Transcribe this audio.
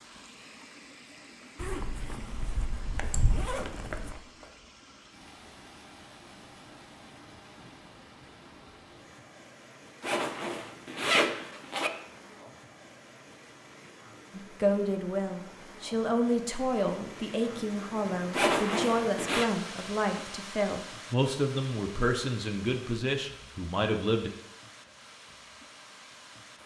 Goaded will, she'll only toil the aching hollow, the joyless blank of life to fill. Most of them were persons in good position who might have lived